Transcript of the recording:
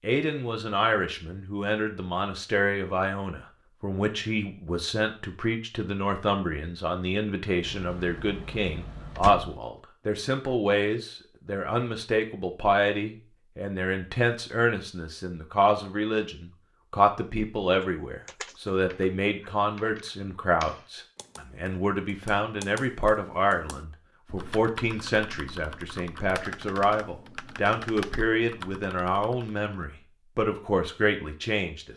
Aidan was an Irishman who entered the monastery of Iona, from which he was sent to preach to the Northumbrians on the invitation of their good king, Oswald. Their simple ways, their unmistakable piety, and their intense earnestness in the cause of religion caught the people everywhere, so that they made converts in crowds, and were to be found in every part of Ireland for 14 centuries after St. Patrick's arrival, down to a period within our own memory, but of course greatly changed